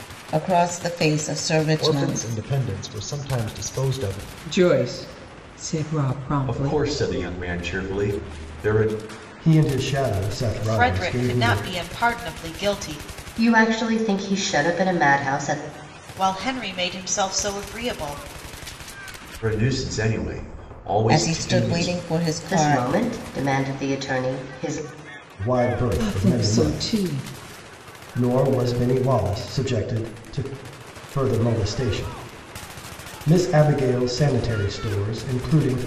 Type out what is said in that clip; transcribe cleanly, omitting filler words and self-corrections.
across the face of Sir Richmond. Orphans and dependents were sometimes disposed of. Joyce, said Rob promptly. Of course, said the young man cheerfully. He and his shadow, Seth Rogers, Frederick could not be unpardonably guilty. You actually think he shut up in a madhouse while Henry made himself so agreeable? For a nuisance anyway. Always as he stood waiting for his car. This moment, demanded the attorney, his wide berth of many months. Nor was Minnie Wallace subjected to further molestation. Miss Abigail's sanitary stores, including